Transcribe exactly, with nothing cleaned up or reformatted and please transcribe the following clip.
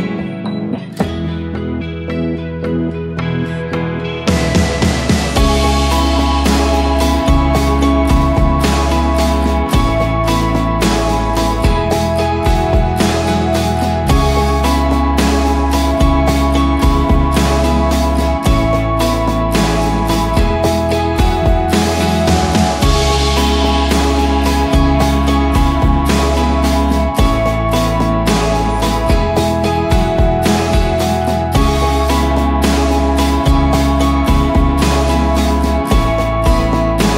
(no speech)